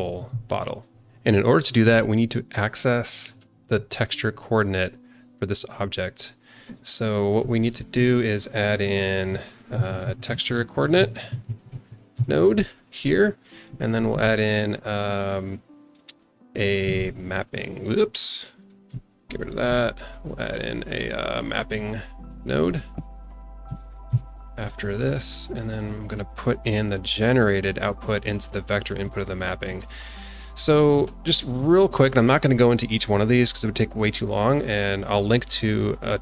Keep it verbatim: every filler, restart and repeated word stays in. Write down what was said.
bottle. And in order to do that, we need to access the texture coordinate for this object. So what we need to do is add in a texture coordinate node here, and then we'll add in um, a mapping. Whoops, get rid of that. We'll add in a uh, mapping node after this, and then I'm going to put in the generated output into the vector input of the mapping. So just real quick, and I'm not going to go into each one of these because it would take way too long, and I'll link to a